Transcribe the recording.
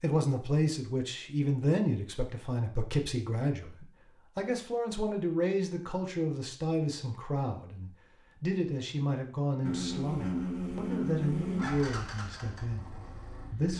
It wasn't a place at which even then you'd expect to find a Poughkeepsie graduate. I guess Florence wanted to raise the culture of the Stuyvesant crowd and did it as she might have gone in slumming. Wonder that a new world can step in. This